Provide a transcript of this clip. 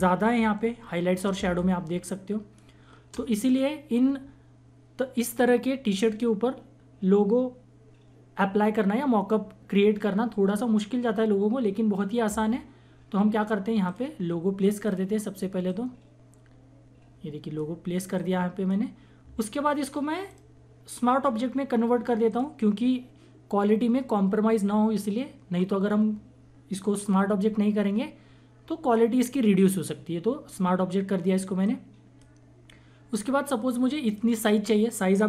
ज़्यादा है यहाँ पे हाईलाइट्स और शैडो में, आप देख सकते हो। तो इसीलिए इस तरह के टी शर्ट के ऊपर लोगो अप्लाई करना या मॉकअप क्रिएट करना थोड़ा सा मुश्किल जाता है लोगों को, लेकिन बहुत ही आसान है। तो हम क्या करते हैं, यहाँ पे लोगो प्लेस कर देते हैं। सबसे पहले तो ये देखिए लोगो प्लेस कर दिया यहाँ पे मैंने। उसके बाद इसको मैं स्मार्ट ऑब्जेक्ट में कन्वर्ट कर देता हूँ, क्योंकि क्वालिटी में कॉम्प्रोमाइज़ ना हो इसलिए। नहीं तो अगर हम इसको स्मार्ट ऑब्जेक्ट नहीं करेंगे तो क्वालिटी इसकी रिड्यूस हो सकती है। तो स्मार्ट ऑब्जेक्ट कर दिया इसको मैंने। उसके बाद सपोज मुझे इतनी साइज़ चाहिए, साइज़